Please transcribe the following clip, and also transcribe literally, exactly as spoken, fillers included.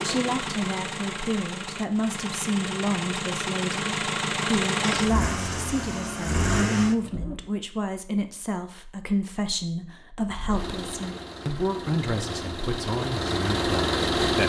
She left her there for a period that must have seemed long to this lady, who at last seated herself with a movement which was in itself a confession of helplessness. The dwarf undresses and puts on his new clothes. Then